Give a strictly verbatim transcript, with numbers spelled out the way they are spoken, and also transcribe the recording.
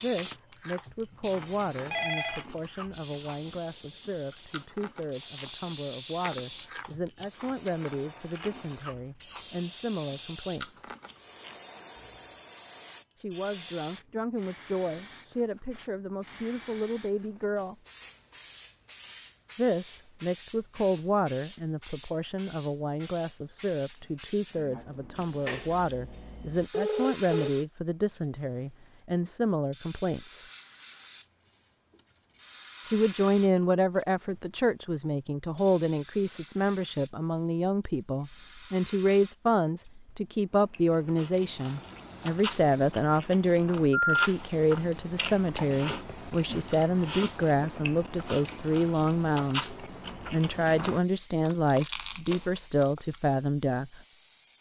This, mixed with cold water in the proportion of a wine glass of syrup to two-thirds of a tumbler of water, is an excellent remedy for the dysentery and similar complaints. She was drunk, drunken with joy. She had a picture of the most beautiful little baby girl. This, mixed with cold water in the proportion of a wine glass of syrup to two-thirds of a tumbler of water, is an excellent remedy for the dysentery and similar complaints. She would join in whatever effort the church was making to hold and increase its membership among the young people and to raise funds to keep up the organization. Every Sabbath and often during the week her feet carried her to the cemetery, where she sat in the deep grass and looked at those three long mounds and tried to understand life, deeper still to fathom death.